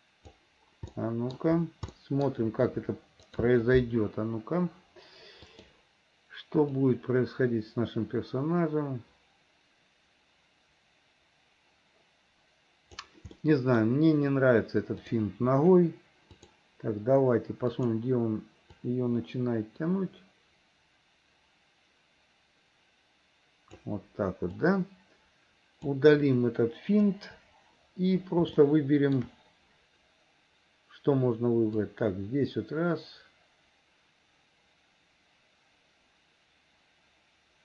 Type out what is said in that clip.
А ну-ка, смотрим, как это произойдет. А ну-ка, что будет происходить с нашим персонажем. Не знаю, мне не нравится этот финт ногой. Так, давайте посмотрим, где он ее начинает тянуть. Вот так вот, да. Удалим этот финт и просто выберем, что можно выбрать. Так, здесь вот раз.